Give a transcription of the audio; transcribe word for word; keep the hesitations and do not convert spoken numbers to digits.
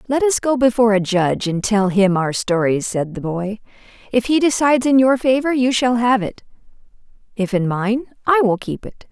"Let us go before a judge and tell him our stories," said the boy. "If he decides in your favor, you shall have it. If in mine, I will keep it."